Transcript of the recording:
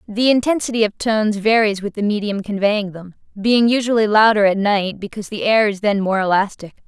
The intensity of tones varies with the medium conveying them, being usually louder at night because the air is then more elastic.